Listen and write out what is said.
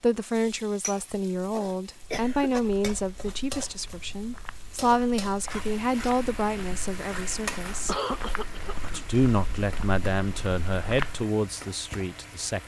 Though the furniture was less than a year old, and by no means of the cheapest description, slovenly housekeeping had dulled the brightness of every surface. Do not let Madame turn her head towards the street the second